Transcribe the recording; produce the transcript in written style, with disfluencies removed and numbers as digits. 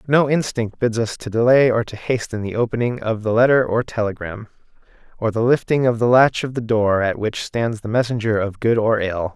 No instinct bids us to delay or to hasten the opening of the letter or telegram, or the lifting of the latch of the door at which stands the messenger of good or ill.